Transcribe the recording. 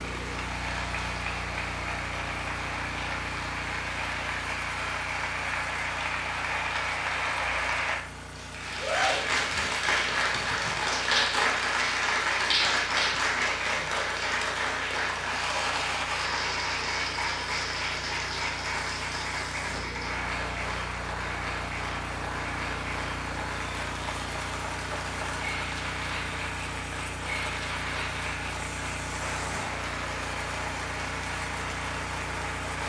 (no speech)